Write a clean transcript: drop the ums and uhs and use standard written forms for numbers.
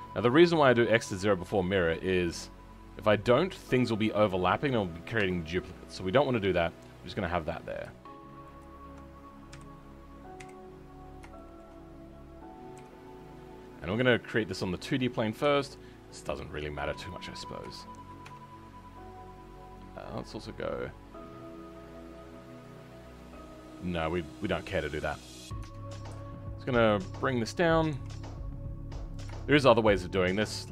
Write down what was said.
Now the reason why I do X to 0 before mirror is, if I don't, things will be overlapping and we'll be creating duplicates. So we don't want to do that. We're just going to have that there. And we're going to create this on the 2D plane first. This doesn't really matter too much, I suppose. Let's also go... No, we don't care to do that. Just going to bring this down. There's other ways of doing this.